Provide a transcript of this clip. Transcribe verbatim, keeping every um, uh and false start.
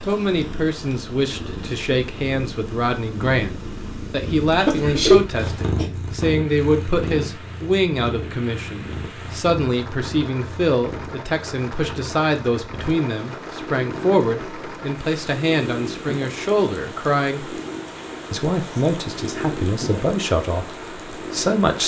So many persons wished to shake hands with Rodney Grant that he laughingly protested, saying they would put his wing out of commission. Suddenly, perceiving Phil, the Texan pushed aside those between them, sprang forward, and placed a hand on Springer's shoulder, crying, "His wife noticed his happiness a bow shot off. So much